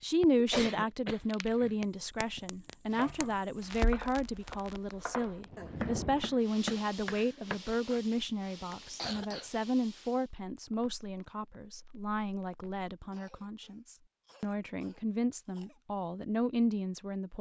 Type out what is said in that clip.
She knew she had acted with nobility and discretion, and after that it was very hard to be called a little silly, especially when she had the weight of the burglared missionary box and about 7 4 mostly in coppers, lying like lead upon her conscience. Reconnoitring convinced them all that no Indians were in the